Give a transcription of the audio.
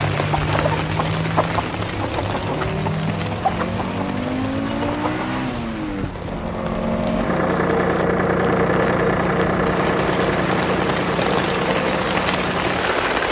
(no speech)